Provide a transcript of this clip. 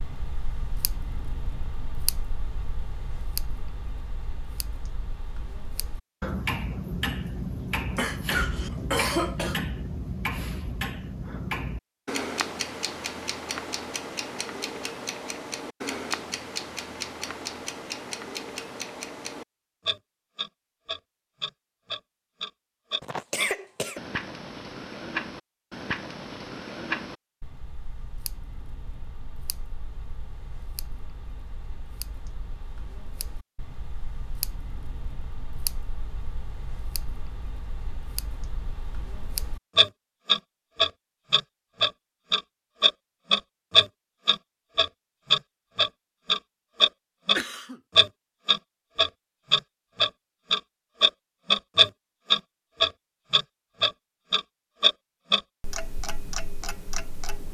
(no speech)